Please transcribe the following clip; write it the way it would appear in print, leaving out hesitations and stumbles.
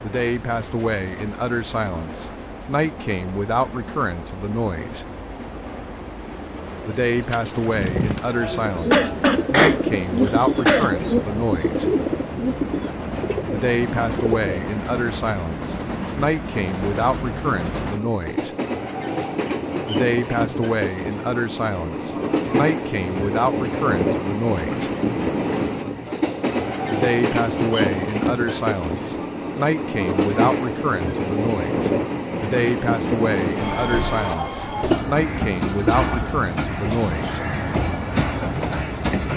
The day passed away in utter silence. Night came without recurrence of the noise. The day passed away in utter silence. Night came without recurrence of the noise. The day passed away in utter silence. Night came without recurrence of the noise. The day passed away in utter silence. Night came without recurrence of the noise. The day passed away in utter silence. Night came without recurrence of the noise. The day passed away in utter silence. Night came without recurrence of the noise.